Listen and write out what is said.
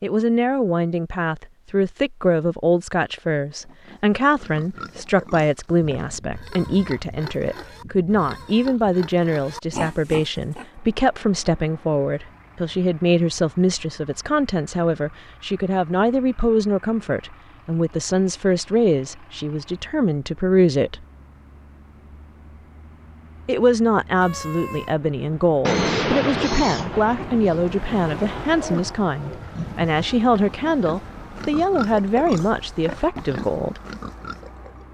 It was a narrow winding path through a thick grove of old Scotch firs, and Catherine, struck by its gloomy aspect and eager to enter it, could not, even by the general's disapprobation, be kept from stepping forward. Till she had made herself mistress of its contents, however, she could have neither repose nor comfort, and with the sun's first rays she was determined to peruse it. It was not absolutely ebony and gold, but it was Japan, black and yellow Japan of the handsomest kind, and as she held her candle, the yellow had very much the effect of gold.